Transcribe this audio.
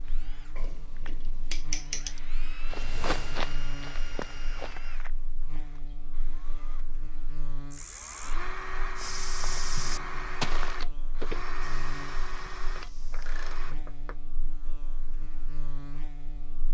(no speech)